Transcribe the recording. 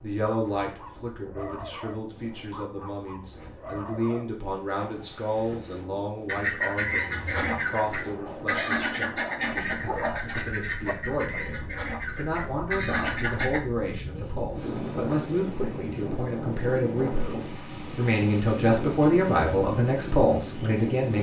The yellow light flickered over the shriveled features of the mummies, and gleamed upon rounded skulls and long white arm bones crossed over fleshless chests. If it is to be authoritative, it cannot wander about through the whole duration of the pulse, but must move quickly to a point of comparative repose, remaining until just before the arrival of the next pulse, when it again makes